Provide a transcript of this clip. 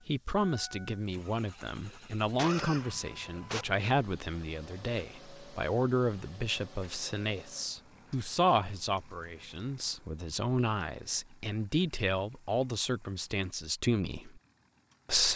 He promised to give me one of them in a long conversation which I had with him the other day, by order of the Bishop of Senés, who saw his operations with his own eyes, and detailed all the circumstances to me.